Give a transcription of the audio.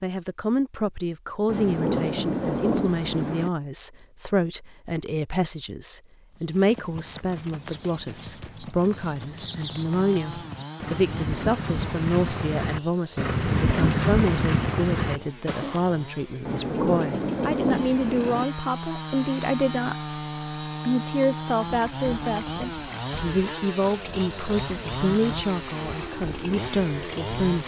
They have the common property of causing irritation and inflammation of the eyes, throat, and air passages, and may cause spasm of the glottis, bronchitis, and pneumonia. The victim suffers from nausea and vomiting and becomes so mentally debilitated that asylum treatment is required. I did not mean to do wrong, Papa. Indeed, I did not. And the tears fell faster and faster. It has evolved from the process of burning charcoal and coke in stoves or furnaces.